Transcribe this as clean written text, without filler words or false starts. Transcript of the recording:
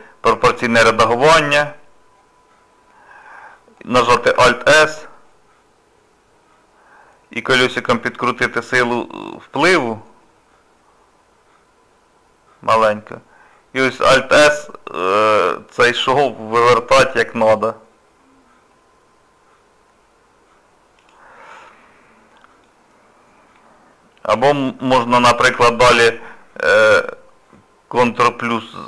пропорційне редагування, нажати Alt-S і колесиком підкрутити силу впливу маленько. І ось Alt-S цей шов вивертати як треба. Або можна, наприклад, далі Ctrl плюс